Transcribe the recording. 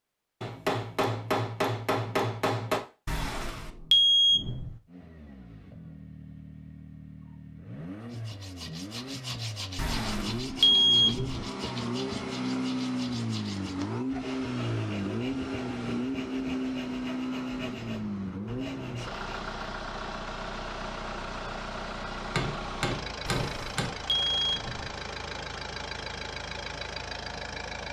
(no speech)